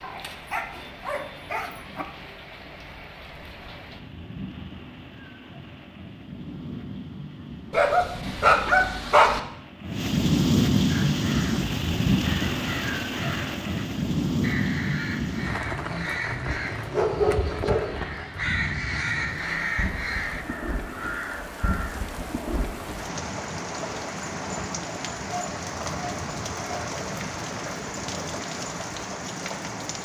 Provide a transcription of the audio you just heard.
(no speech)